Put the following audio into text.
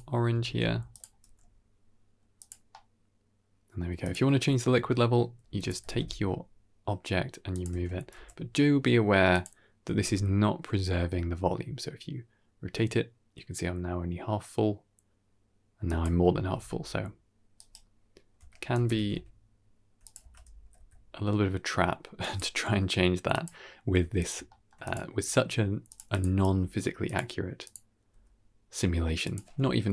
orange here. And there we go. If you want to change the liquid level, you just take your object and you move it. But do be aware that this is not preserving the volume. So if you rotate it, you can see I'm now only half full. And now I'm more than half full. So it can be a little bit of a trap to try and change that with this, with such a non-physically accurate simulation. Not